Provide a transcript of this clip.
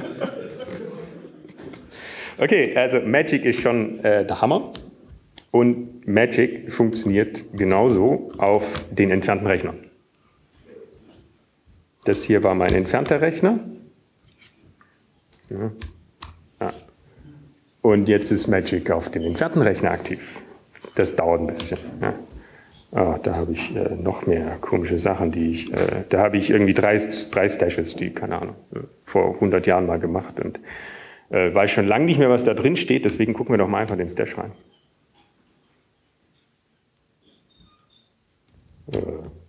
Okay, also Magic ist schon der Hammer. Und Magic funktioniert genauso auf den entfernten Rechnern. Das hier war mein entfernter Rechner. Ja. Ah. Und jetzt ist Magic auf dem entfernten Rechner aktiv. Das dauert ein bisschen. Ja. Oh, da habe ich noch mehr komische Sachen, die ich, da habe ich irgendwie 3 Stashes, die, keine Ahnung, vor 100 Jahren mal gemacht und weiß schon lange nicht mehr, was da drin steht, deswegen gucken wir doch mal einfach den Stash rein.